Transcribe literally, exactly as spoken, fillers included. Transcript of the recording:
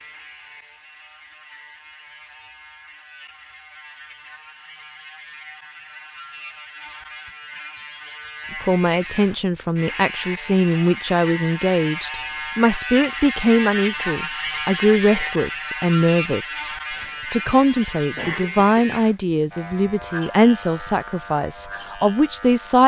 Pull my attention from the actual scene in which I was engaged, my spirits became unequal. I grew restless and nervous. To contemplate the divine ideas of liberty and self-sacrifice, of which these